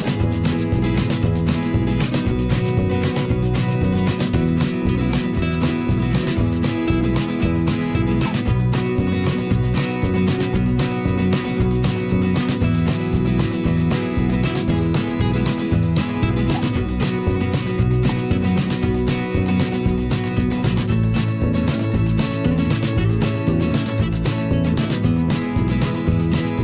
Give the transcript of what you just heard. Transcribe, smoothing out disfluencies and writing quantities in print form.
(no speech)